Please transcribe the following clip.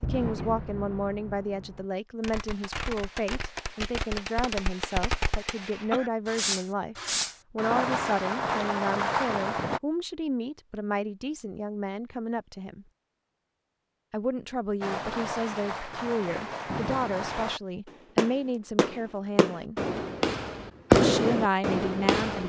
The king was walking one morning by the edge of the lake, lamenting his cruel fate, and thinking of drowning himself, but could get no diversion in life, when all of a sudden, turning round the corner, whom should he meet but a mighty decent young man coming up to him. "I wouldn't trouble you, but he says they're peculiar, the daughter especially, and may need some careful handling." "She and I may be man and